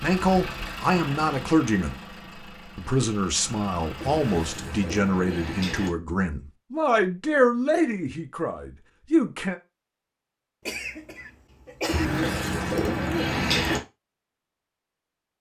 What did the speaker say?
Ankle, I am not a clergyman. The prisoner's smile almost degenerated into a grin. My dear lady, he cried, you can't...